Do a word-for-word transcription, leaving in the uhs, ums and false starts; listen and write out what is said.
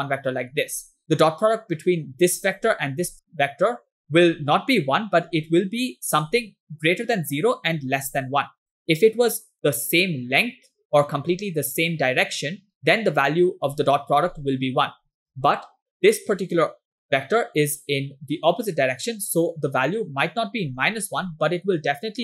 vector like this. The dot product between this vector and this vector will not be one, but it will be something greater than zero and less than one. If it was the same length or completely the same direction, then the value of the dot product will be one. But this particular vector is in the opposite direction, so the value might not be minus one, but it will definitely